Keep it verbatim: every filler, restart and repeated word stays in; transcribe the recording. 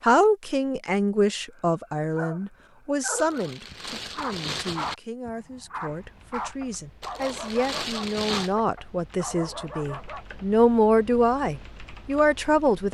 How King Anguish of Ireland was summoned to come to King Arthur's court for treason. As yet you know not what this is to be. No more do I. You are troubled with